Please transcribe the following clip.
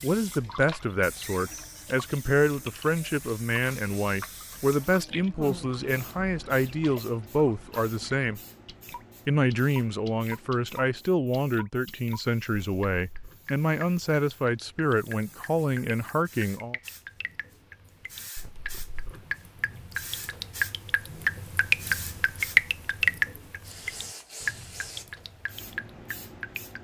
What is the best of that sort, as compared with the friendship of man and wife, where the best impulses and highest ideals of both are the same? In my dreams along at first, I still wandered 13 centuries away, and my unsatisfied spirit went calling and harking all.